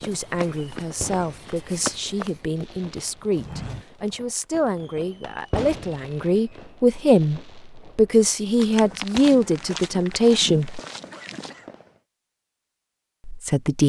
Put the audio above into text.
She was angry with herself because she had been indiscreet, and she was still angry, a little angry, with him, because he had yielded to the temptation. Said the Dean.